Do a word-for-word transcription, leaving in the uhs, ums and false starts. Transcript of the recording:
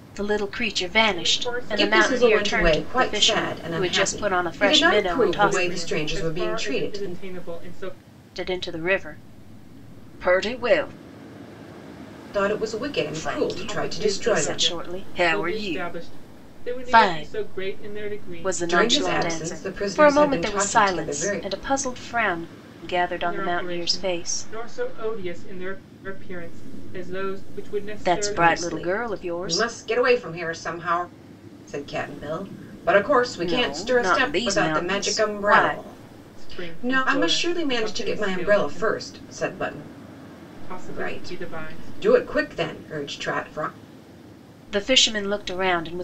The little creature vanished, and the mountaineer turned to the fisherman, who had just put on a fresh minnow and tossed it. The way the strangers were being treated. It into the river. Pretty well. Thought it was wicked and cruel to try to destroy them. Said shortly. How are you? Fine, was the nonchalant answer. For a moment there was silence, and a puzzled frown gathered on the mountaineer's face. Nor so odious in their appearance as those which would necessarily... That's a bright little girl of yours. We must get away from here somehow, said Captain Bill. But of course we no, can't stir a step without the magic umbrella. Why? No, I must surely manage to get my umbrella first, said Button. Right. Do it quick then, urged Trot. The fisherman looked around and was